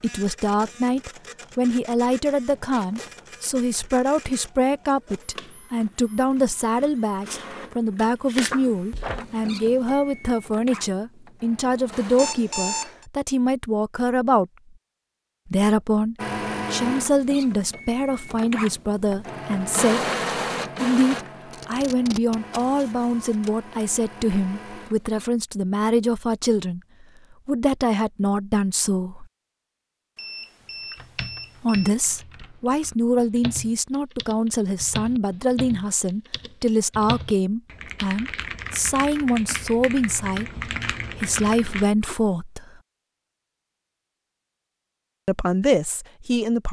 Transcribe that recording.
It was dark night when he alighted at the khan, so he spread out his prayer carpet and took down the saddlebags from the back of his mule and gave her with her furniture in charge of the doorkeeper that he might walk her about. Thereupon, Shams al-Din despaired of finding his brother and said, "Indeed, I went beyond all bounds in what I said to him with reference to the marriage of our children. Would that I had not done so." On this, wise Nur al-Din ceased not to counsel his son Badr al-Din Hasan till his hour came, and, sighing one sobbing sigh, his life went forth. Upon this, he and the